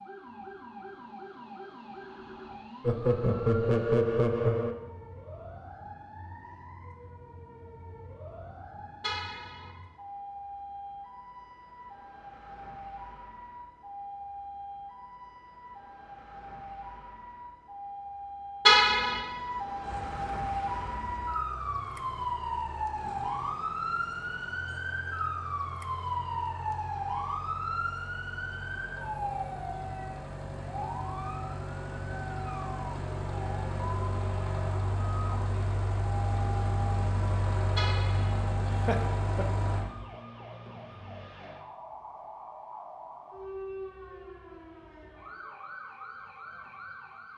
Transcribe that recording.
(no speech)